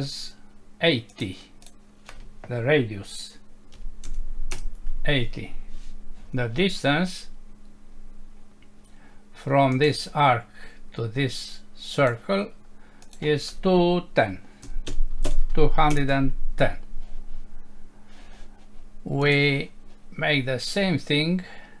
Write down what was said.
80, the radius 80, the distance from this arc to this circle is 210. We make the same thing